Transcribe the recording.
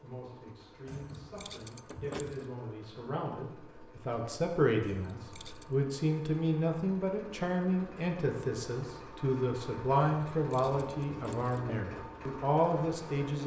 the most extreme suffering, if it is only surrounded, without separating us, would seem to me nothing but a charming antithesis to the sublime frivolity of our marriage. To all the stages